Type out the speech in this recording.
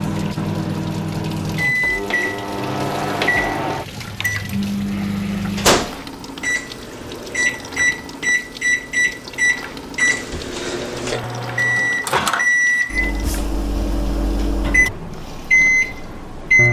(no speech)